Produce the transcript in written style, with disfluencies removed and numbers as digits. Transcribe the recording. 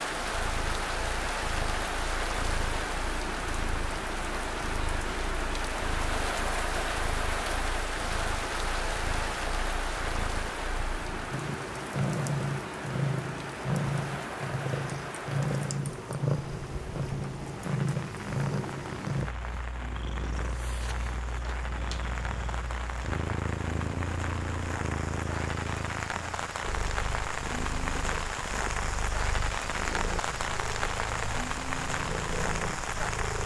(no speech)